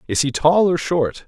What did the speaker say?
Is he tall or short?